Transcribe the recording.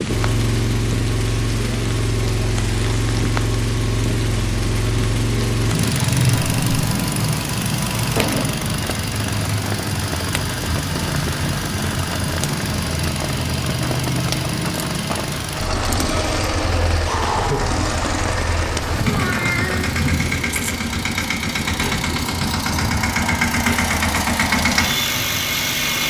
(no speech)